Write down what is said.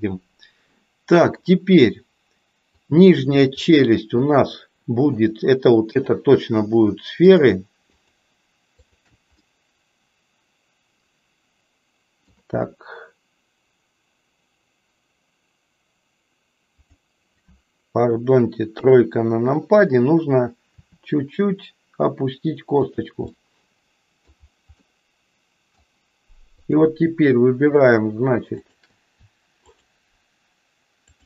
Так, теперь нижняя челюсть у нас будет, это точно будут сферы. Так. Пардоньте, тройка на нампаде. Нужно чуть-чуть опустить косточку. И вот теперь выбираем, значит,